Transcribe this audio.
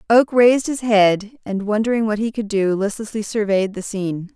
Oak raised his head, and wondering what he could do, listlessly surveyed the scene.